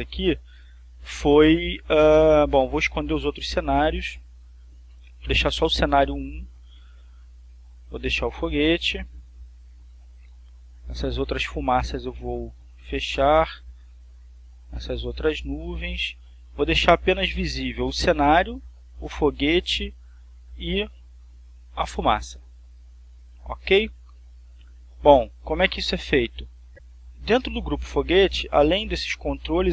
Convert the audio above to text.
aqui foi... bom, vou esconder os outros cenários. Vou deixar só o cenário 1. Vou deixar o foguete. Essas outras fumaças eu vou fechar. Essas outras nuvens. Vou deixar apenas visível o cenário, o foguete e a fumaça. Ok? Bom, como é que isso é feito? Dentro do grupo foguete, além desses controles,